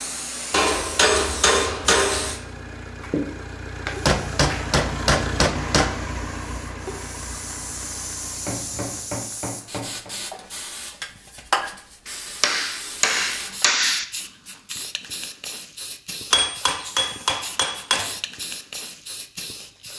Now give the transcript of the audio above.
(no speech)